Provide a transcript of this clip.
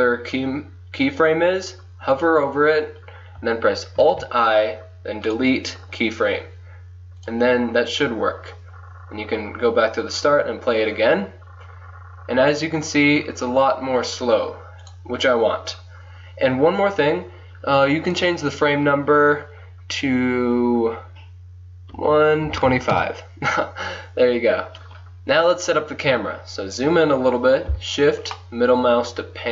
keyframe is, hover over it, and then press Alt-I, then delete keyframe. And then that should work. And you can go back to the start and play it again. And as you can see, it's a lot more slow, which I want. And one more thing, you can change the frame number to 125. There you go. Now let's set up the camera. So zoom in a little bit, shift middle mouse to pan.